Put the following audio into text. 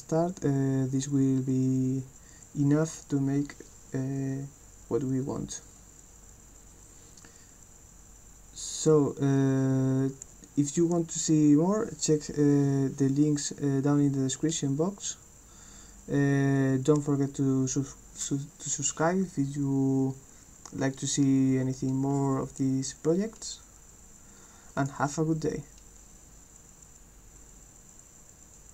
start, this will be enough to make what we want. So if you want to see more, check the links down in the description box. Don't forget to subscribe if you like to see anything more of these projects, and have a good day.